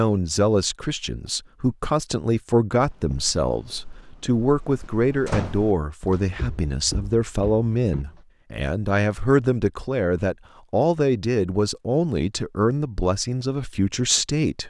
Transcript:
found zealous Christians who constantly forgot themselves to work with greater ardor for the happiness of their fellow men. And I have heard them declare that all they did was only to earn the blessings of a future state.